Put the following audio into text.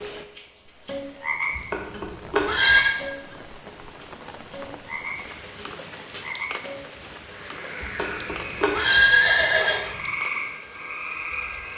(no speech)